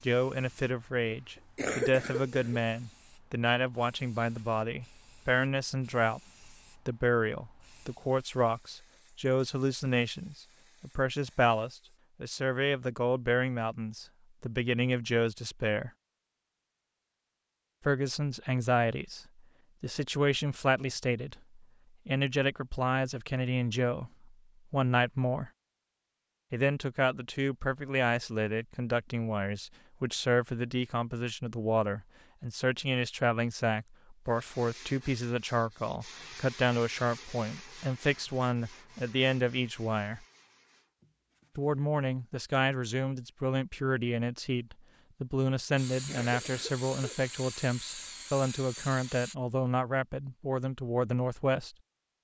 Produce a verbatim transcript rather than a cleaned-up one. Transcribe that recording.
Joe in a fit of rage. The death of a good man. The night of watching by the body. Barrenness and drought. The burial. The quartz rocks. Joe's hallucinations. A precious ballast. A survey of the gold bearing mountains. The beginning of Joe's despair. Ferguson's anxieties. The situation flatly stated. Energetic replies of Kennedy and Joe. One night more. He then took out the two perfectly isolated conducting wires which served for the decomposition of the water, and searching in his traveling sack, brought forth two pieces of charcoal, cut down to a sharp point, and fixed one at the end of each wire. Toward morning, the sky had resumed its brilliant purity and its heat. The balloon ascended, and after several ineffectual attempts, fell into a current that, although not rapid, bore them toward the northwest.